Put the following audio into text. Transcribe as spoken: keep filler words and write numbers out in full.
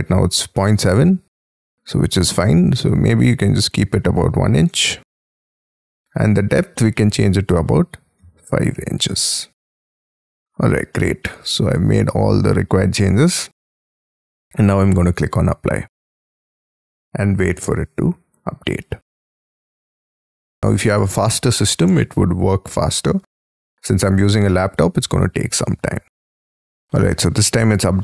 now it's zero point seven, so which is fine. So maybe you can just keep it about one inch. And the depth, we can change it to about five inches. Alright, great. So I made all the required changes. And now I'm going to click on apply and wait for it to update. Now, if you have a faster system, it would work faster. Since I'm using a laptop, it's going to take some time. Alright, so this time it's updated.